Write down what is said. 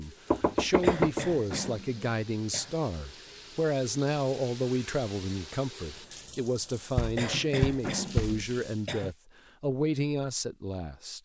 shone before us like a guiding star, whereas now, although we traveled in comfort, it was to find shame, exposure, and death awaiting us at last.